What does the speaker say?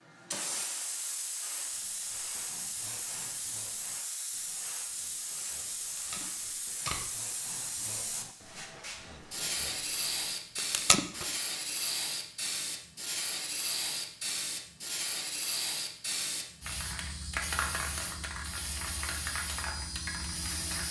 (no speech)